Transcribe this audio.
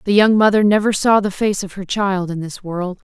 The young mother never saw the face of her child in this world.